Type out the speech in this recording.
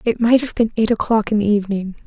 It might have been 8 o'clock in the evening.